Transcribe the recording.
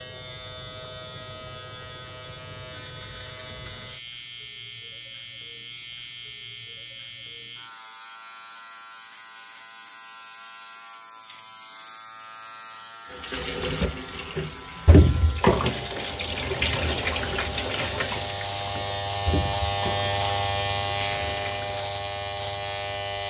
(no speech)